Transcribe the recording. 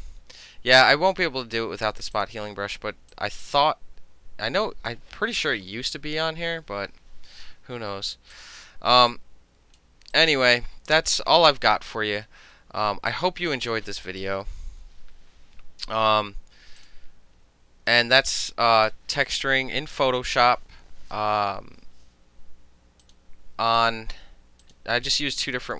Yeah, I won't be able to do it without the spot healing brush, but I'm pretty sure it used to be on here, but who knows. Anyway, that's all I've got for you. I hope you enjoyed this video. And that's texturing in Photoshop. I just used 2 different